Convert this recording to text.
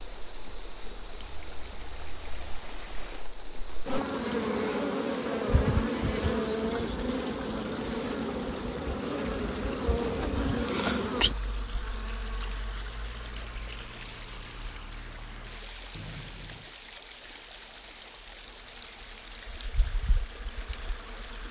(no speech)